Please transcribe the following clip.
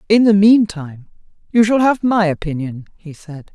In the meantime, you shall have my opinion, he said.